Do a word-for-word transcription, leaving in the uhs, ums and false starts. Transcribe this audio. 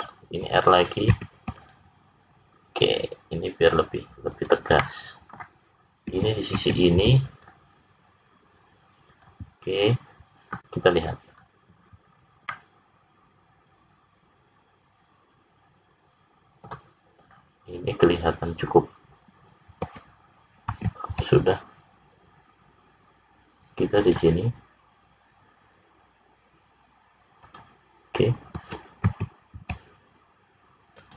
ini R lagi. Oke, ini biar lebih lebih tegas. Ini di sisi ini. Oke, kita lihat. Ini kelihatan cukup. Sudah. Kita di sini. Oke.